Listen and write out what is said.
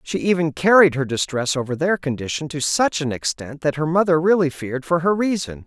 She even carried her distress over their condition to such an extent that her mother really feared for her reason.